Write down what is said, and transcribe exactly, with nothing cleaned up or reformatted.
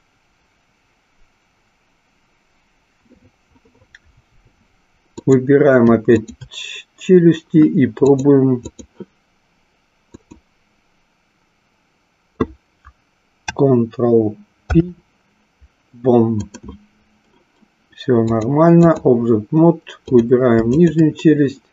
Выбираем опять челюсти и пробуем контрол пи, бом. Все нормально. Object Mode. Выбираем нижнюю челюсть.